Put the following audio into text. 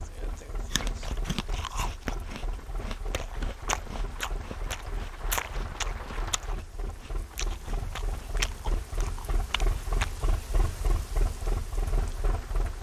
(no speech)